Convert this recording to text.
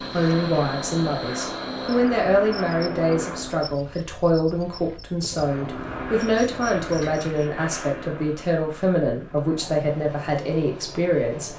own wives and mothers, who in their early married days of struggle had toiled and cooked and sewed, with no time to imagine an aspect of the eternal feminine of which they had never had any experience,